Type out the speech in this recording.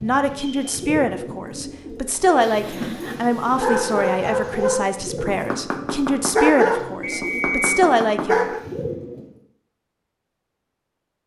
Not a kindred spirit, of course, but still I like him, and I'm awfully sorry I ever criticized his prayers. Kindred spirit, of course, but still I like him.